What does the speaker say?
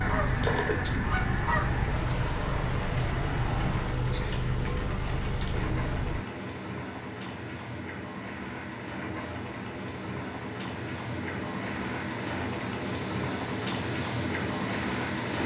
(no speech)